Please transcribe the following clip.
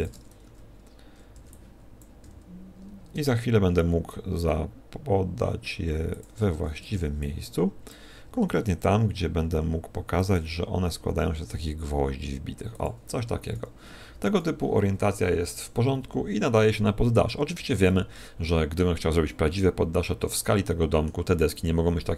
I za chwilę będę mógł podać je we właściwym miejscu, konkretnie tam, gdzie będę mógł pokazać, że one składają się z takich gwoździ wbitych. O, coś takiego. Tego typu orientacja jest w porządku i nadaje się na poddasze. Oczywiście wiemy, że gdybym chciał zrobić prawdziwe poddasze, to w skali tego domku te deski nie mogą być tak